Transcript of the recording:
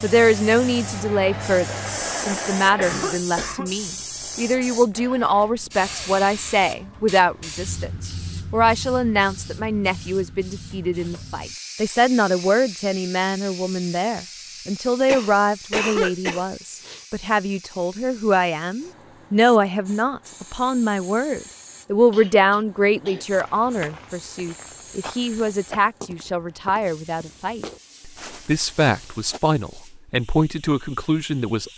But there is no need to delay further, since the matter has been left to me. Either you will do in all respects what I say, without resistance, or I shall announce that my nephew has been defeated in the fight." They said not a word to any man or woman there, until they arrived where the lady was. "But have you told her who I am?" "No, I have not, upon my word." "It will redound greatly to your honor, forsooth, if he who has attacked you shall retire without a fight." This fact was final, and pointed to a conclusion that was